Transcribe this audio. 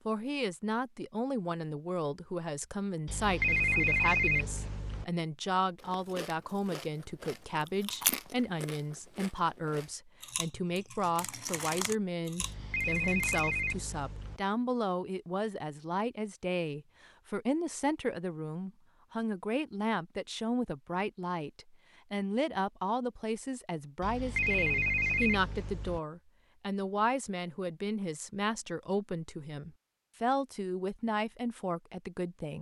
For he is not the only one in the world who has come in sight of the fruit of happiness, and then jogged all the way back home again to cook cabbage and onions and pot herbs, and to make broth for wiser men than himself to sup. Down below it was as light as day, for in the center of the room hung a great lamp that shone with a bright light, and lit up all the places as bright as day. He knocked at the door, and the wise man who had been his master opened to him, fell to with knife and fork at the good thing.